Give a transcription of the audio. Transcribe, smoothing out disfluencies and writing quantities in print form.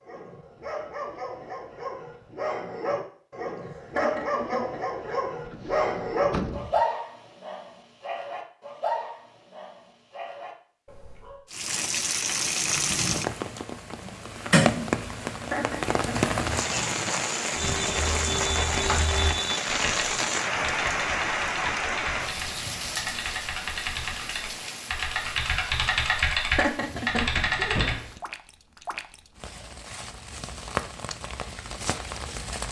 (no speech)